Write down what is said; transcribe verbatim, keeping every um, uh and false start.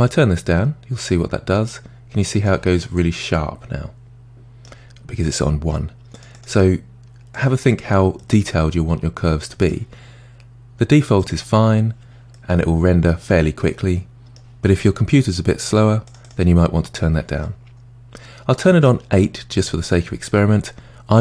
If I turn this down, you'll see what that does. Can you see how it goes really sharp now? Because it's on one. So have a think how detailed you want your curves to be. The default is fine and it will render fairly quickly, but if your computer's a bit slower, then you might want to turn that down. I'll turn it on eight just for the sake of experiment.